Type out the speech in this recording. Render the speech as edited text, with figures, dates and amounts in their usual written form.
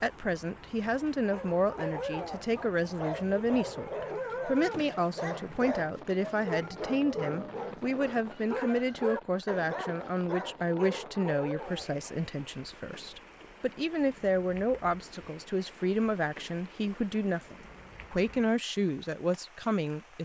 At present, he hasn't enough moral energy to take a resolution of any sort. Permit me also to point out that if I had detained him, we would have been committed to a course of action on which I wish to know your precise intentions first. But even if there were no obstacles to his freedom of action, he would do nothing. Quake in our shoes at what's coming